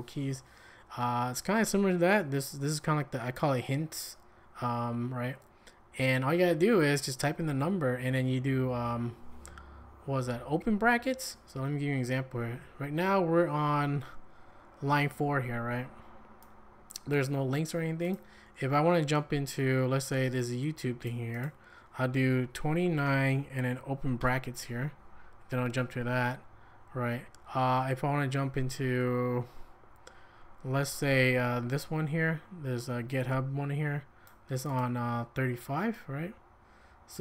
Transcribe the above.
keys. It's kind of similar to that. This is kind of like I call it hints, right? And all you gotta do is just type in the number, and then you do what was that, open brackets. So let me give you an example here. Right now we're on line 4 here, right? There's no links or anything. If I want to jump into, let's say there's a YouTube thing here, I'll do 29 and then open brackets here. Then I'll jump to that, right? If I want to jump into, let's say this one here, there's a GitHub one here. This on 35, right?